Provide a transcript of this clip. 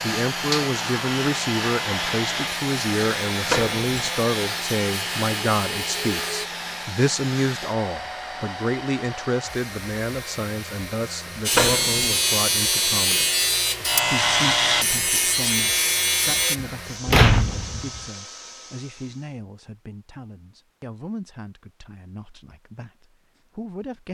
The emperor was given the receiver and placed it to his ear and was suddenly startled, saying, "My God, it speaks." This amused all, but greatly interested the man of science, and thus the telephone was brought into prominence. His cheeks depicted soreness, scratching the back of my hand as he did so, as if his nails had been talons. A woman's hand could tie a knot like that. Who would have guessed?